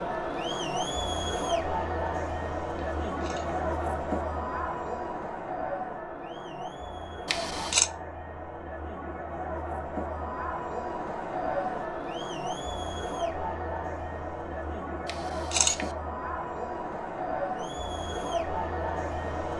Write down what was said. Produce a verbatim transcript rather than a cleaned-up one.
(no speech)